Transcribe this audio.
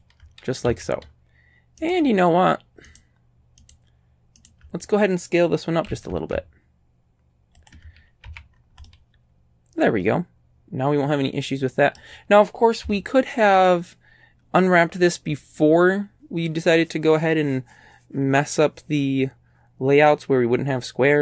just like so. And you know what? Let's go ahead and scale this one up just a little bit. There we go. Now we won't have any issues with that. Now, of course, we could have unwrapped this before we decided to go ahead and mess up the layouts where we wouldn't have squares.